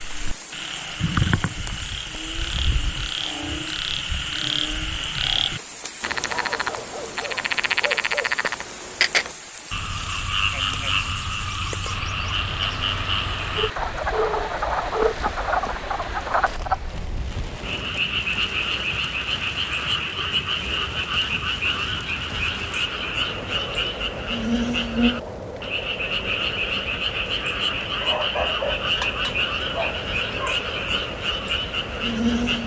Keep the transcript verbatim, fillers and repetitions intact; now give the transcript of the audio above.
(no speech)